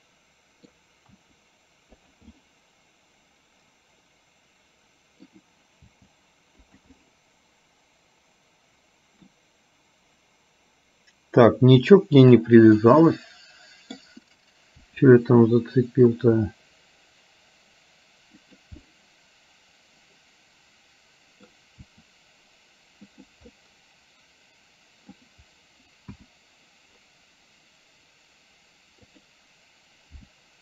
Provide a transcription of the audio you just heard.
Так, ничего к ней не привязалось. Что я там зацепил-то?